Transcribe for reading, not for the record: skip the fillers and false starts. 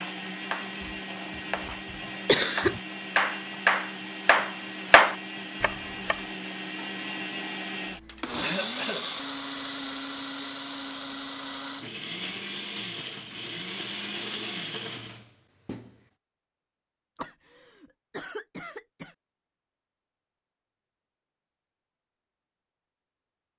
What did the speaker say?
(no speech)